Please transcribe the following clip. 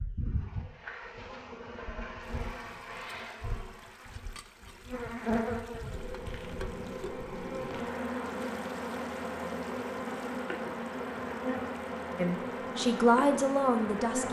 She glides along the dusky